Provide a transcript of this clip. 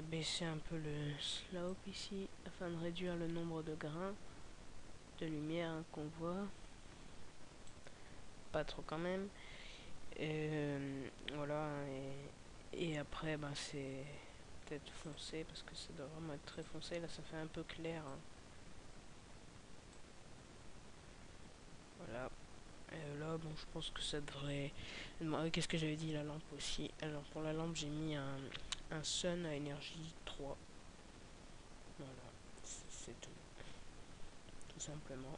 baisser un peu le slope ici afin de réduire le nombre de grains de lumière qu'on voit. Pas trop quand même. Voilà, et après c'est peut-être foncé parce que ça doit vraiment être très foncé. Là ça fait un peu clair, hein. Voilà. Là bon, je pense que ça devrait... Qu'est-ce que j'avais dit, la lampe aussi. Alors pour la lampe j'ai mis un sun à énergie 3. Voilà, c'est tout simplement.